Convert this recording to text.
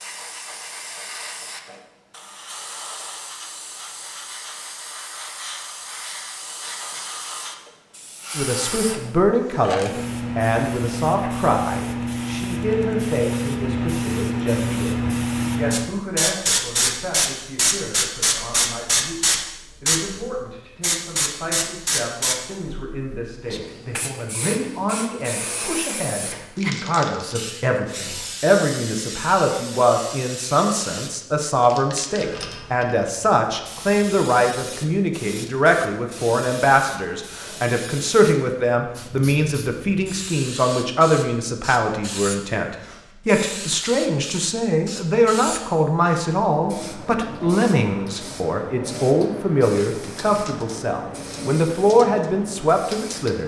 With a swift burning color and with a soft cry, she hid her face in Miss Priscilla's gentle gaze. Yes, who could answer or accept with the appearance of her armor might produce? It was important to take some decisive steps while things were in this state. They form a great army and push ahead, regardless of everything. Every municipality was, in some sense, a sovereign state, and as such, claimed the right of communicating directly with foreign ambassadors, and of concerting with them the means of defeating schemes on which other municipalities were intent. Yet, strange to say, they are not called mice at all, but lemmings, or its old, familiar, comfortable self. When the floor had been swept of its litter,